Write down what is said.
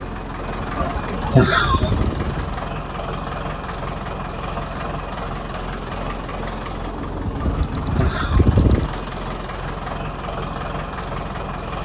(no speech)